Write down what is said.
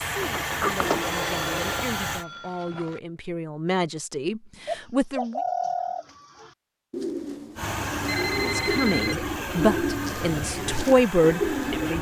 of all your Imperial Majesty, with the it's coming, but in this toy bird,